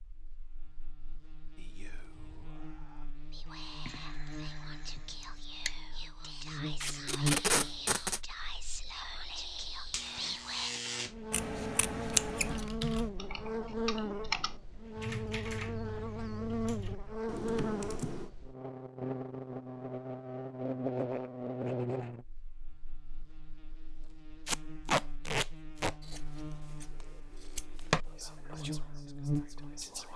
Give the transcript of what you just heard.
You. Beware, they want to kill you. You will die slowly. You will die slowly.